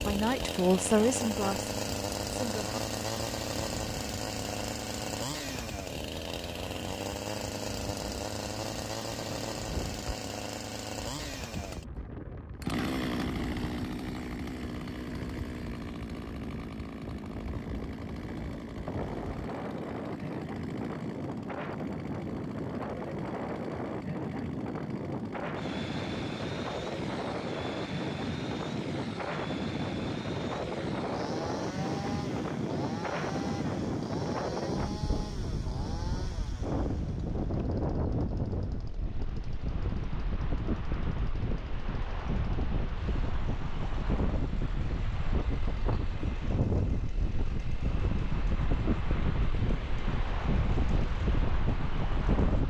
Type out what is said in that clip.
By nightfall, Sarisimgros